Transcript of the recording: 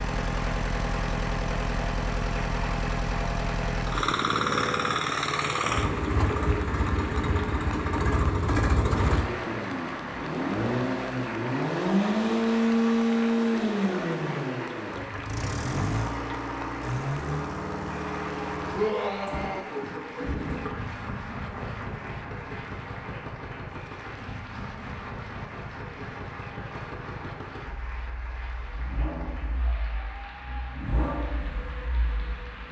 (no speech)